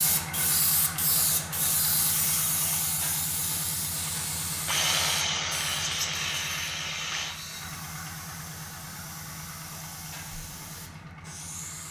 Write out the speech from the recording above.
(no speech)